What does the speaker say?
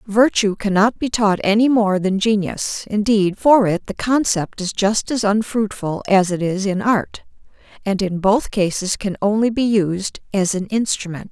Virtue cannot be taught any more than genius. Indeed, for it the concept is just as unfruitful as it is in art, and in both cases can only be used as an instrument.